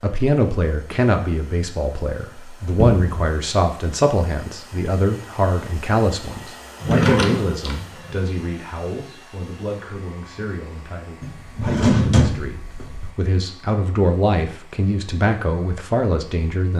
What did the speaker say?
A piano player cannot be a baseball player. The one requires soft and supple hands, the other hard and callous ones. Like in realism, does he read Howells or the blood-curdling serial entitled Pipe of the Mystery? With his out-of-door life, can use tobacco with far less danger than